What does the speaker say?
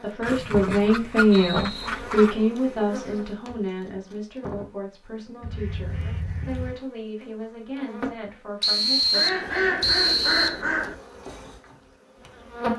The first was Zhang Feiyu, who came with us into Honan as Mr. Goforth's personal teacher. They were to leave. He was again sent for from his